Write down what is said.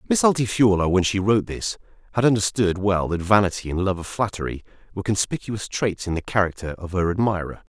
Miss Altifiorla, when she wrote this, had understood well that vanity and love of flattery were conspicuous traits in the character of her admirer.